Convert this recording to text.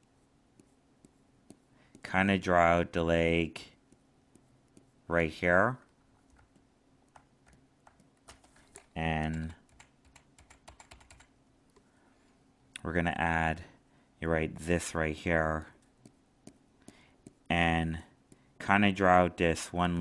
kind of draw out the leg right here. And we're going to add this right here. And kind of draw out this one